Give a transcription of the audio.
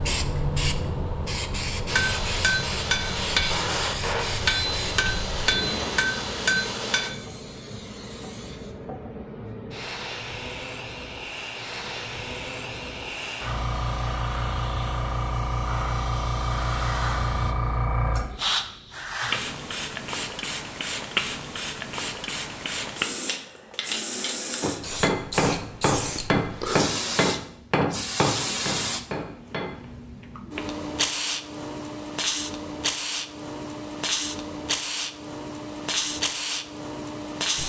(no speech)